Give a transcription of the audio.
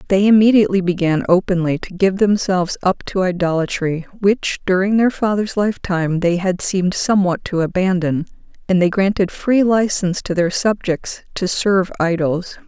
They immediately began openly to give themselves up to idolatry, which, during their father's lifetime, they had seemed somewhat to abandon, and they granted free license to their subjects to serve idols,